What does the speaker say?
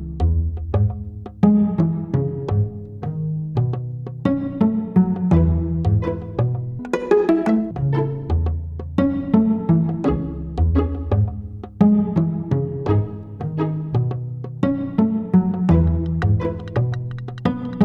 (no speech)